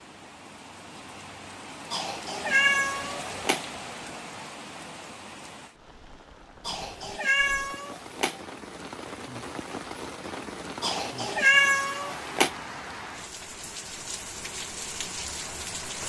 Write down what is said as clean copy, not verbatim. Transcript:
(no speech)